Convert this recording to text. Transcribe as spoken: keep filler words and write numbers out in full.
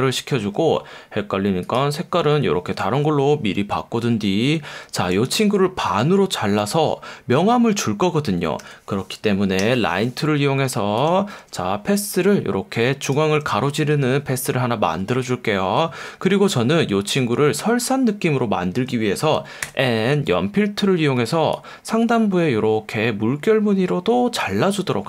를 시켜주고 헷갈리니까 색깔은 이렇게 다른 걸로 미리 바꿔둔 뒤 자, 이 친구를 반으로 잘라서 명암을 줄 거거든요. 그렇기 때문에 라인 툴을 이용해서 자, 패스를 이렇게 중앙을 가로지르는 패스를 하나 만들어 줄게요. 그리고 저는 이 친구를 설산 느낌으로 만들기 위해서 N 연필 툴을 이용해서 상단부에 이렇게 물결 무늬로도 잘라주도록